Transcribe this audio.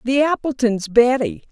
The Appletons' Betty.